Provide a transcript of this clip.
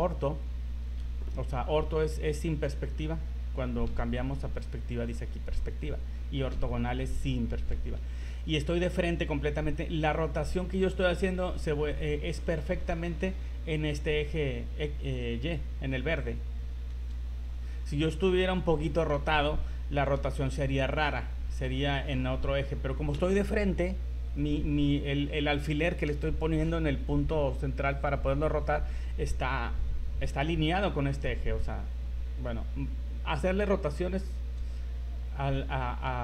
orto. O sea, orto es sin perspectiva. Cuando cambiamos a perspectiva dice aquí perspectiva. Y ortogonal es sin perspectiva. Y estoy de frente completamente. La rotación que yo estoy haciendo es perfectamente en este eje Y, en el verde. Si yo estuviera un poquito rotado, la rotación sería rara, sería en otro eje. Pero como estoy de frente, el alfiler que le estoy poniendo en el punto central para poderlo rotar está alineado con este eje. O sea, bueno, hacerle rotaciones a